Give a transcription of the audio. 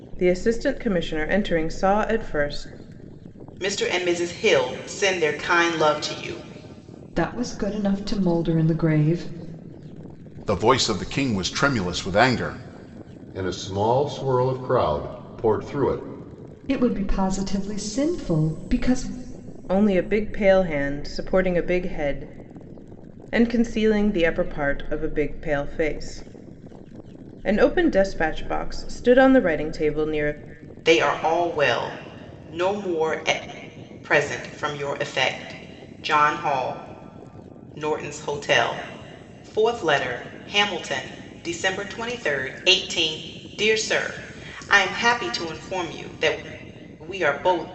The Assistant Commissioner entering saw at first Mr. and Mrs. Hill send their kind love to you. That was good enough to molder in the grave. The voice of the king was tremulous with anger. And a small swirl of crowd poured through it. It would be positively sinful, because... Only a big pale hand supporting a big head and concealing the upper part of a big pale face. An open dispatch box stood on the writing table near it. They are all well. No more at present from your effect. John Hall, Norton's Hotel. 4th letter, Hamilton, December 23rd, 18. Dear Sir, I am happy to inform you that we are both